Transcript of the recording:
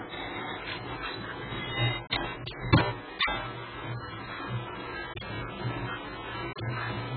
(no speech)